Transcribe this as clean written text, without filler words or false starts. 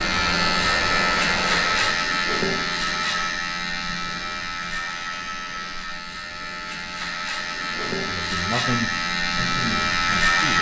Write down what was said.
Nothing.